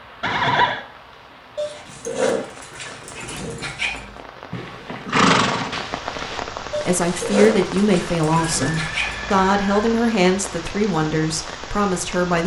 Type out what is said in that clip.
As I fear that you may fail also. God, held in her hands the 3 wonders promised her by the